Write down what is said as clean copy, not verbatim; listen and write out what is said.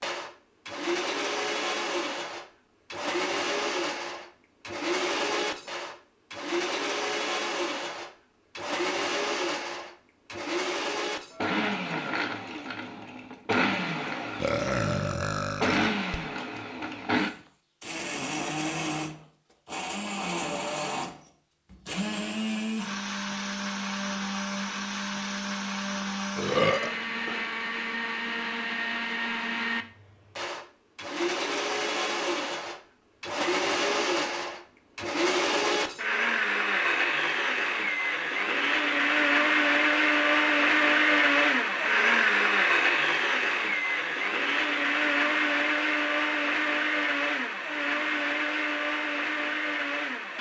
(no speech)